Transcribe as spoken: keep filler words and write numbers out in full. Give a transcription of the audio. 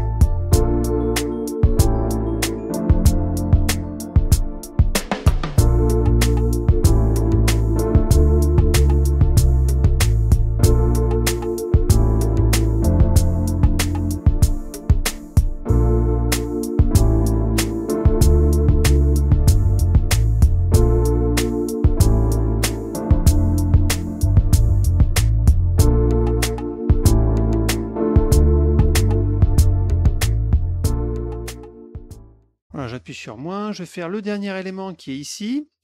Voilà, j'appuie sur moins, je vais faire le dernier élément qui est ici.